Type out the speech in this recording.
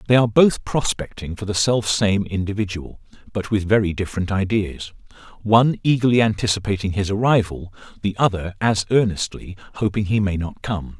They are both prospecting for the self-same individual, but with very different ideas. One eagerly anticipating his arrival, the other as earnestly hoping he may not come.